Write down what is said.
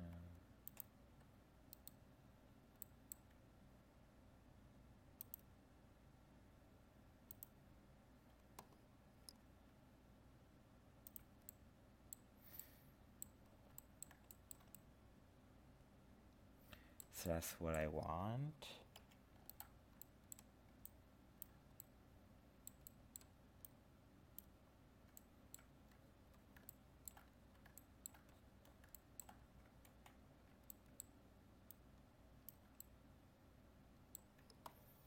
So that's what I want.